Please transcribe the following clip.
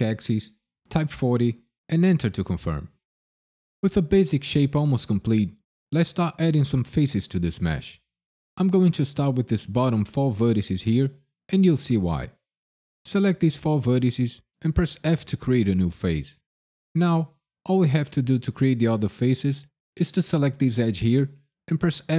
taxis, type 40 and enter to confirm. With the basic shape almost complete, let's start adding some faces to this mesh. I'm going to start with this bottom 4 vertices here and you'll see why. Select these 4 vertices and press F to create a new face. Now, all we have to do to create the other faces is to select this edge here and press